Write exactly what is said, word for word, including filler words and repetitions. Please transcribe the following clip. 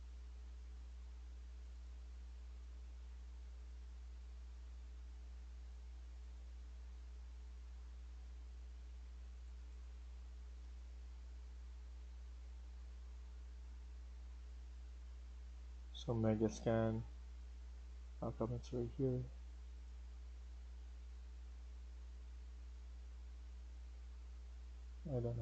So Megascan, how come it's right here? I don't know.